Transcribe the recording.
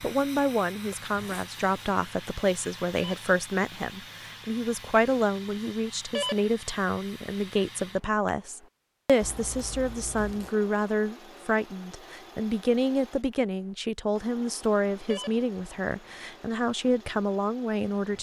But one by one his comrades dropped off at the places where they had first met him, and he was quite alone when he reached his native town and the gates of the palace. The Sister of the Sun grew rather frightened, and beginning at the beginning, she told him the story of his meeting with her, and how she had come a long way in order to